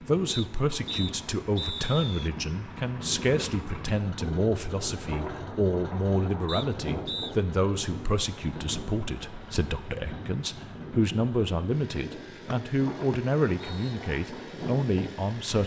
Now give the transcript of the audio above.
Those who persecute to overturn religion can scarcely pretend to more philosophy or more liberality than those who persecute to support it, said Dr. Ekins, whose numbers are limited and who ordinarily communicate only on certain